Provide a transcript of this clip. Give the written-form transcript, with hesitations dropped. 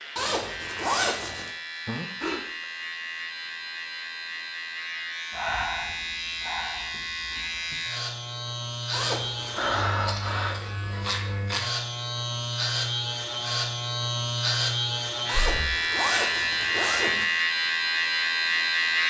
Huh?